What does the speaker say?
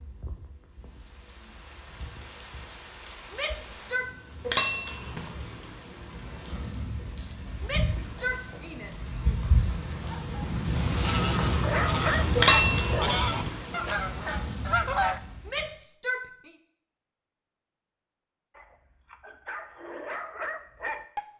(no speech)